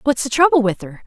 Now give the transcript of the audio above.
What's the trouble with her?